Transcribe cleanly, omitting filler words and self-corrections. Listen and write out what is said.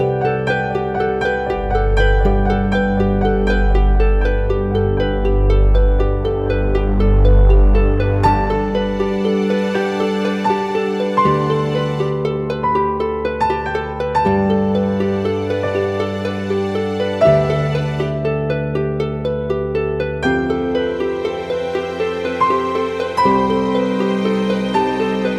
(no speech)